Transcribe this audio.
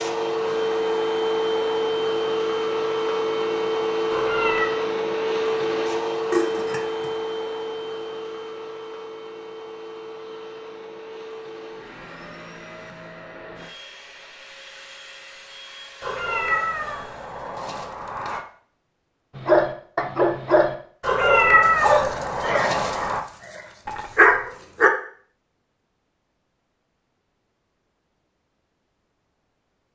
(no speech)